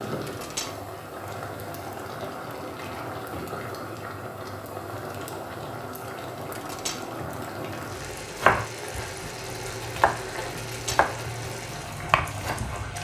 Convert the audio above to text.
(no speech)